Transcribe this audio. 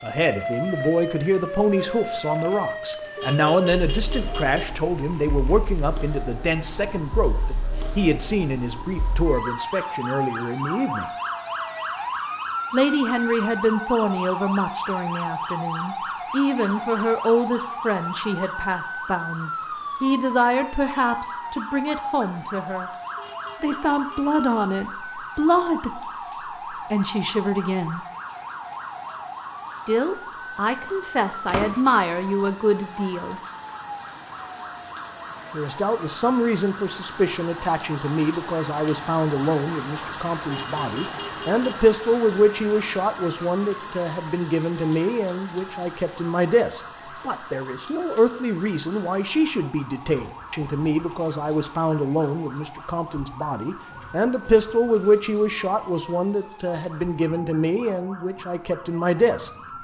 Ahead of him, the boy could hear the pony's hoofs on the rocks, and now and then a distant crash told him they were working up into the dense second growth that he had seen in his brief tour of inspection earlier in the evening. Lady Henry had been thorny overmuch during the afternoon. Even for her oldest friend she had passed bounds. He desired perhaps to bring it home to her. They found blood on it. Blood! And she shivered again. Still, I confess I admire you a good deal. There is doubtless some reason for suspicion attaching to me because I was found alone with Mr. Compton's body, and the pistol with which he was shot was one that had been given to me and which I kept in my desk. But there is no earthly reason why she should be detained to me because I was found alone with Mr. Compton's body, and the pistol with which he was shot was one that had been given to me and which I kept in my desk.